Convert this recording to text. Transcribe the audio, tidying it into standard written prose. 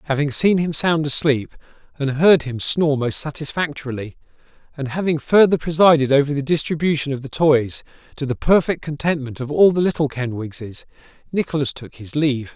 Having seen him sound asleep, and heard him snore most satisfactorily, and having further presided over the distribution of the toys, to the perfect contentment of all the little Kenwigses, Nicholas took his leave.